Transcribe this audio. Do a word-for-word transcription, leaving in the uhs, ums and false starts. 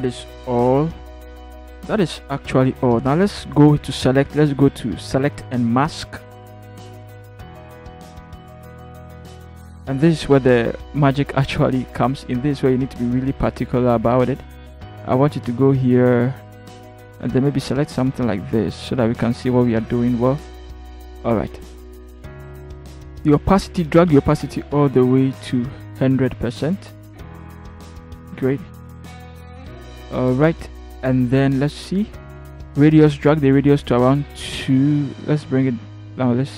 That is all. That is actually all. Now let's go to select. Let's go to select and mask. And this is where the magic actually comes in. This is where you need to be really particular about it. I want you to go here and then maybe select something like this so that we can see what we are doing well. All right. The opacity, drag the opacity all the way to one hundred percent. Great. All right. And then let's see. Radius, drag the radius to around two. Let's bring it down. Let's